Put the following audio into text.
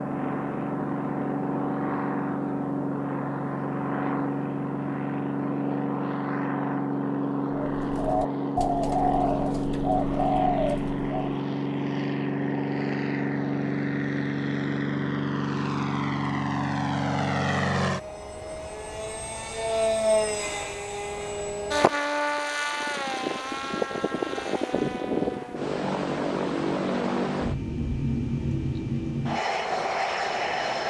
(no speech)